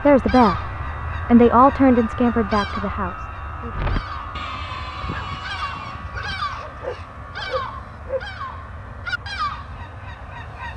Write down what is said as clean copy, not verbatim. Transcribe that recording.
There's the bell. And they all turned and scampered back to the house.